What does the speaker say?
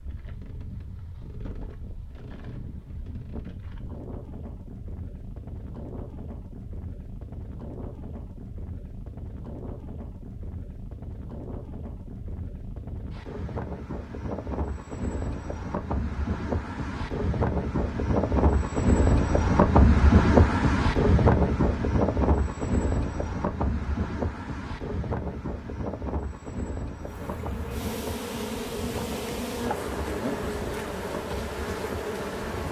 (no speech)